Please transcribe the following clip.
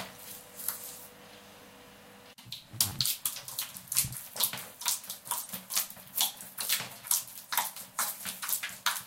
(no speech)